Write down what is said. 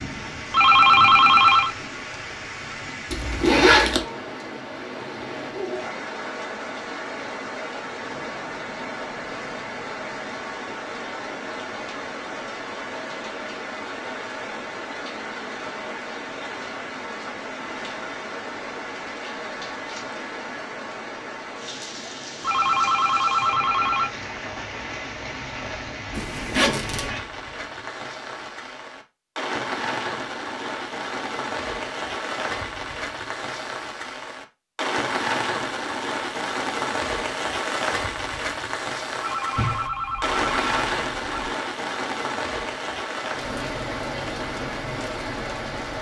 (no speech)